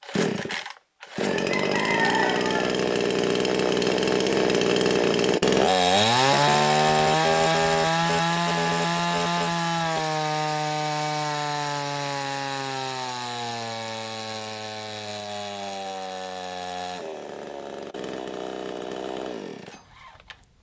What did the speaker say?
(no speech)